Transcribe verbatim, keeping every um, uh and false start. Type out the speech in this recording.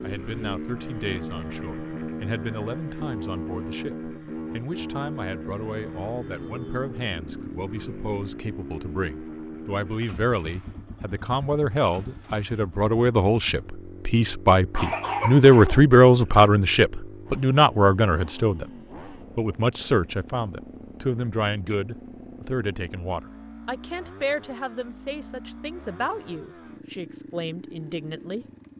I had been now thirteen days on shore, and had been eleven times on board the ship, in which time I had brought away all that one pair of hands could well be supposed capable to bring, though I believe verily, had the calm weather held, I should have brought away the whole ship, piece by piece. I knew there were three barrels of powder in the ship, but knew not where our gunner had stowed them. But with much search I found them, two of them dry and good, the third had taken water. "I can't bear to have them say such things about you," she exclaimed indignantly.